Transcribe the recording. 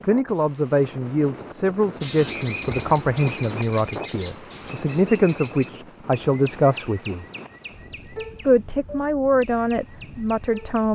Clinical observation yields several suggestions for the comprehension of neurotic fear, the significance of which I shall discuss with you. "Good, take my word on it," muttered Tom.